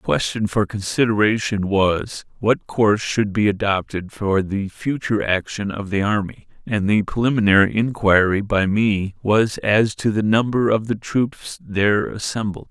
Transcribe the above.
Question for consideration was, what course should be adopted for the future action of the Army? And the preliminary inquiry by me was as to the number of the troops there assembled.